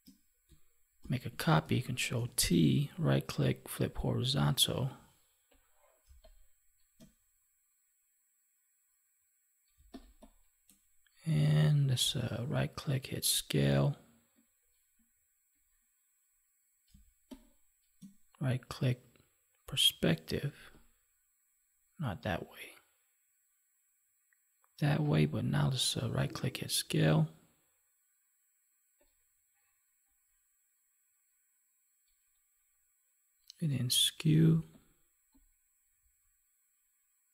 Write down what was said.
make a copy, Control T, right click, flip horizontal. And let's right click, hit scale. Right click, perspective. Not that way. That way, but now let's right click, hit scale. And then skew.